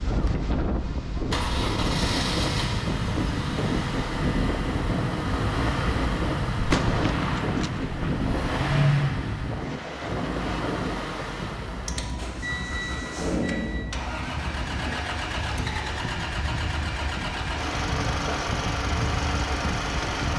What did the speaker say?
(no speech)